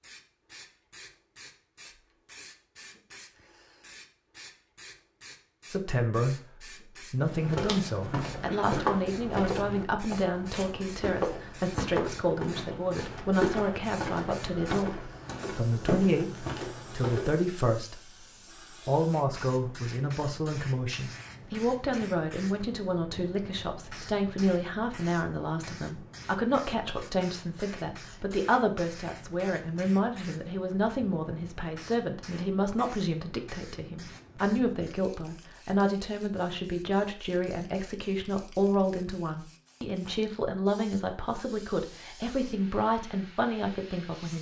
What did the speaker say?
September. Nothing had done so. At last one evening I was driving up and down Torquay Terrace, as the street was called in which they boarded, when I saw a cab drive up to their door. From the 28th till the 31st, all Moscow was in a bustle and commotion. He walked down the road and went into one or two liquor shops, staying for nearly half an hour in the last of them. I could not catch what Stangerson said to that, but the other burst out swearing and reminded him that he was nothing more than his paid servant, and that he must not presume to dictate to him. I knew of their guilt though, and I determined that I should be judge, jury and executioner all rolled into one. And cheerful and loving as I possibly could, everything bright and funny I could think of when he